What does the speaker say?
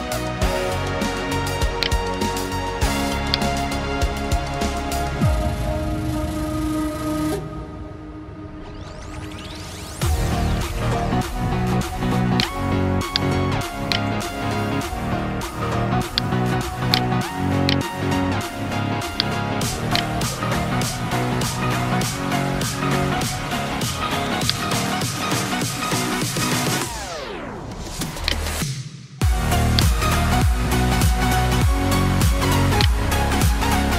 (no speech)